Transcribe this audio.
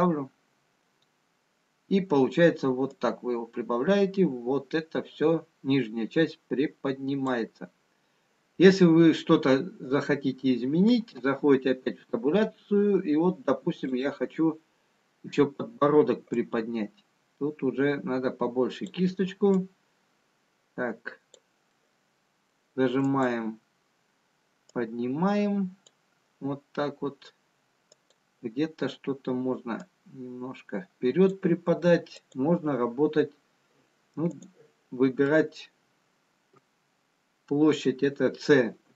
И получается вот так. Вы его прибавляете, вот это все, нижняя часть приподнимается. Если вы что-то захотите изменить, заходите опять в табуляцию. И вот, допустим, я хочу еще подбородок приподнять. Тут уже надо побольше кисточку. Так. Зажимаем, поднимаем. Вот так вот. Где-то что-то можно немножко вперед припадать. Можно работать, ну, выбирать площадь, это C.